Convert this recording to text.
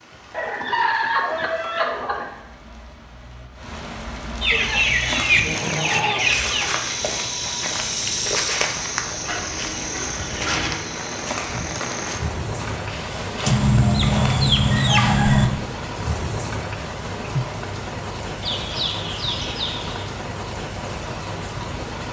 (no speech)